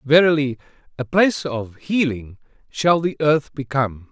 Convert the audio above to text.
Verily, a place of healing shall the earth become.